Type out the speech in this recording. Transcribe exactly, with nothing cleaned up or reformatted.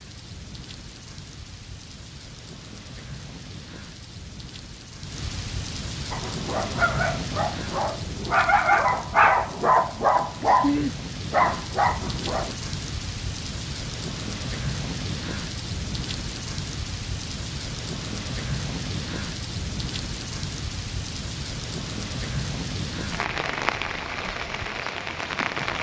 (no speech)